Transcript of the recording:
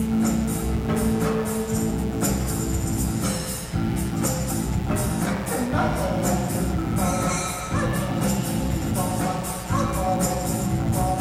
(no speech)